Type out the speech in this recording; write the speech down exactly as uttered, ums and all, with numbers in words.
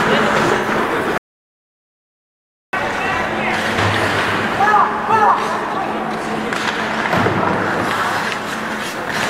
(no speech)